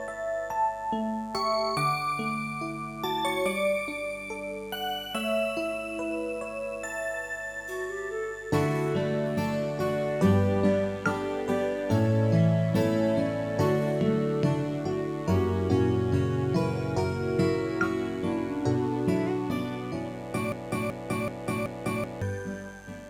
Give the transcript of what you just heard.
(no speech)